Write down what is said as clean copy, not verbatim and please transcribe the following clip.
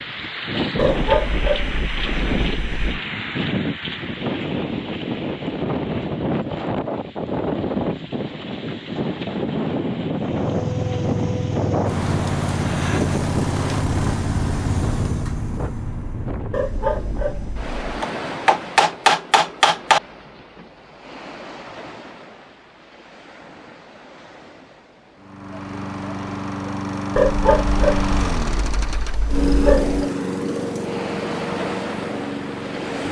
(no speech)